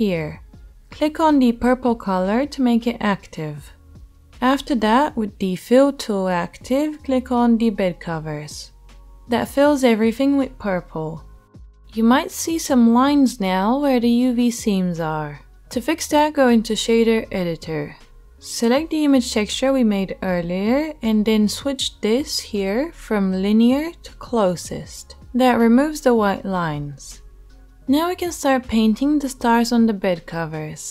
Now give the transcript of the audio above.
Here, click on the purple color to make it active. After that, with the fill tool active, click on the bed covers. That fills everything with purple. You might see some lines now where the UV seams are. To fix that, go into Shader Editor. Select the image texture we made earlier and then switch this here from linear to closest. That removes the white lines. Now we can start painting the stars on the bed covers.